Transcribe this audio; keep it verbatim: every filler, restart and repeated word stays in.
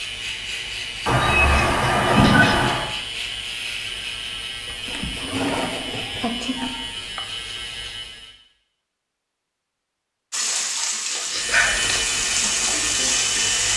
(no speech)